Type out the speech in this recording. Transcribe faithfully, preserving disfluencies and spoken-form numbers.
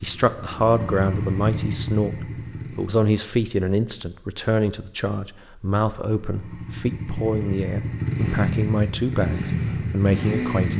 He struck the hard ground with a mighty snort, but was on his feet in an instant, returning to the charge, mouth open, feet pawing the air, packing my two bags and making acquaintance